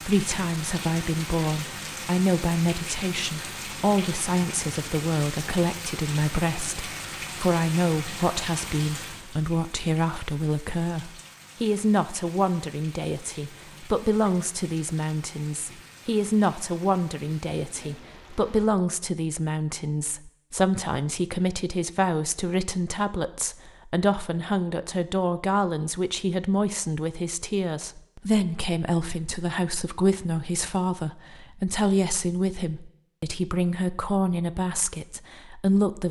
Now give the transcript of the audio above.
3 times have I been born. I know by meditation all the sciences of the world are collected in my breast, for I know what has been and what hereafter will occur. He is not a wandering deity, but belongs to these mountains. He is not a wandering deity, but belongs to these mountains. Sometimes he committed his vows to written tablets, and often hung at her door garlands which he had moistened with his tears. Then came Elphin to the house of Gwyddno his father, and Taliesin with him. Did he bring her corn in a basket, and looked the